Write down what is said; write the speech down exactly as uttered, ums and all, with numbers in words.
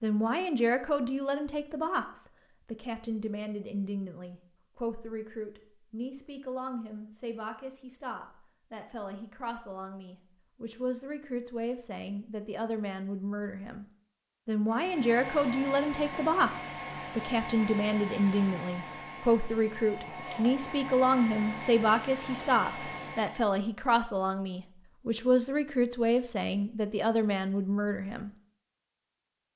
Then why in Jericho do you let him take the box? The captain demanded indignantly. Quoth the recruit, Me speak along him, say Bacchus he stop. That fella he cross along me. Which was the recruit's way of saying that the other man would murder him. Then why in Jericho do you let him take the box? The captain demanded indignantly. Quoth the recruit, Me speak along him, say Bacchus he stop. That fella he cross along me. Which was the recruit's way of saying that the other man would murder him.